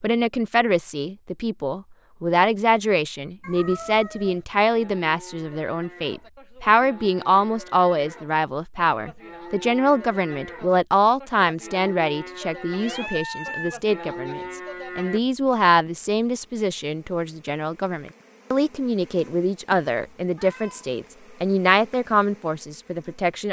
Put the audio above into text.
But in a confederacy, the people, without exaggeration, may be said to be entirely the masters of their own fate, power being almost always the rival of power. The general government will at all times stand ready to check the usurpations of the state governments, and these will have the same disposition towards the general government. They communicate with each other in the different states and unite their common forces for the protection